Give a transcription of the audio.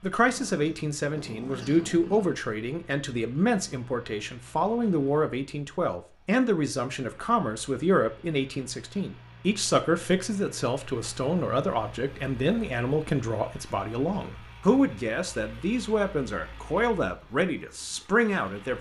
The crisis of 1817 was due to overtrading and to the immense importation following the War of 1812 and the resumption of commerce with Europe in 1816. Each sucker fixes itself to a stone or other object, and then the animal can draw its body along. Who would guess that these weapons are coiled up, ready to spring out at their